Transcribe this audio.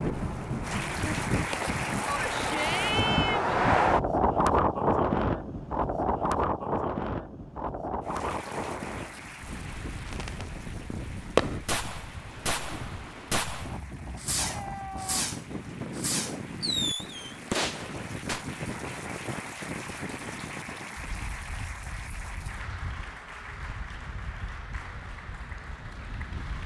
(no speech)